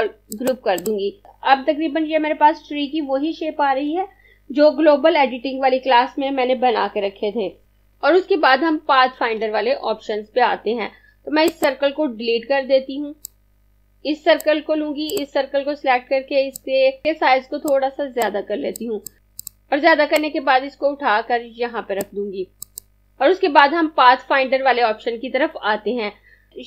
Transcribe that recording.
Group कर दूंगी। अब तकरीबन ये मेरे पास ट्री की वही शेप आ रही है जो ग्लोबल एडिटिंग वाली क्लास में मैंने बना के रखे थे। और उसके बाद हम पाथ फाइंडर वाले ऑप्शंस पे आते हैं। तो मैं इस सर्कल को डिलीट कर देती हूँ। इस सर्कल को लूंगी, इस सर्कल को सिलेक्ट करके इसके साइज को थोड़ा सा ज्यादा कर लेती हूँ और ज्यादा करने के बाद इसको उठाकर यहाँ पे रख दूंगी। और उसके बाद हम पाथ फाइंडर वाले ऑप्शन की तरफ आते हैं।